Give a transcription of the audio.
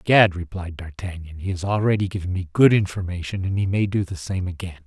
"Gad," replied D'Artagnan, "he has already given me good information, and he may do the same again."